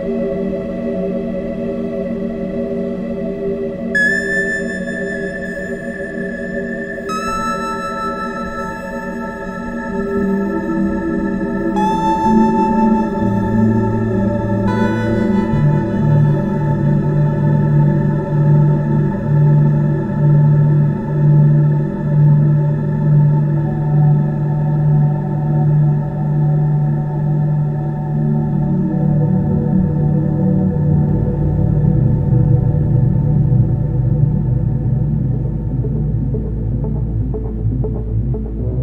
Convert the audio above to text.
(no speech)